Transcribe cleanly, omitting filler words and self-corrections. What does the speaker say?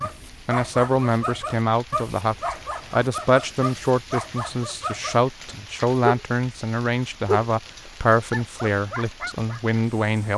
and as several members came out of the hut, I dispatched them short distances to shout, show lanterns, and arranged to have a paraffin flare lit on Wind Vane Hill.